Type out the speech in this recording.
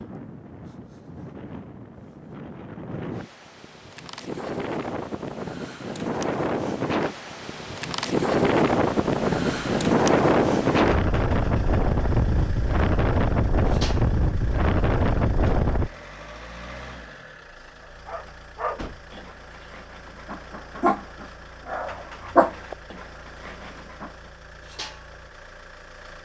(no speech)